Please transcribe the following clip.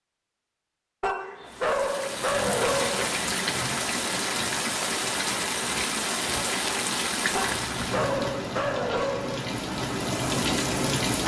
(no speech)